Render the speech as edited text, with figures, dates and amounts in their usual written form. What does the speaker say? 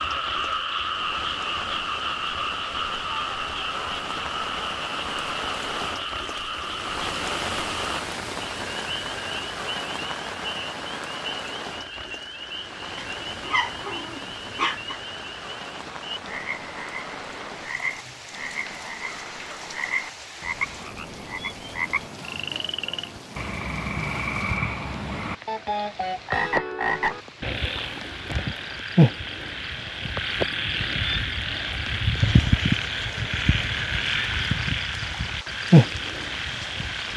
(no speech)